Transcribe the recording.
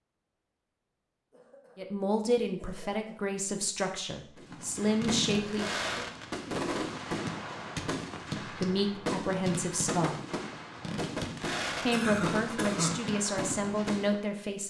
yet molded in prophetic grace of structure, slim, shapely, the meek, apprehensive skull. Cambrook, Birth, where the studious are assembled and note their faces.